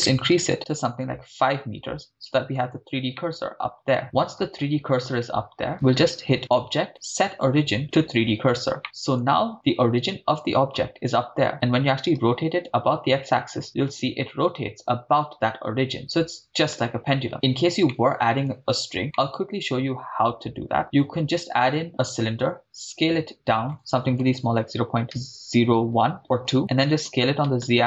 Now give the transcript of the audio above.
increase it to something like 5 meters so that we have the 3D cursor up there. Once the 3D cursor is up there, we'll just hit Object, Set Origin to 3D Cursor. So now the origin of the object is up there. And when you actually rotate it about the x-axis, you'll see it rotates about that origin. So it's just like a pendulum. In case you were adding a string, I'll quickly show you how to do that. You can just add in a cylinder, scale it down, something really small like 0.01 or 2, and then just scale it on the z-axis